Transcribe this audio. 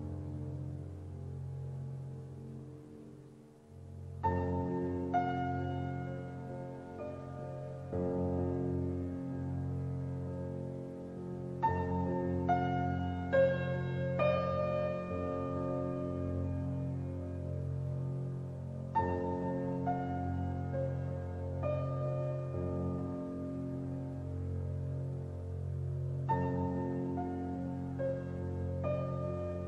(no speech)